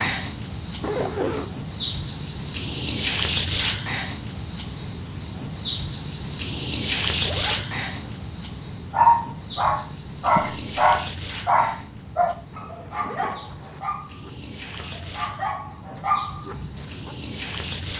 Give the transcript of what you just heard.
(no speech)